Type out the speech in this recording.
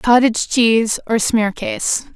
cottage cheese or smearcase.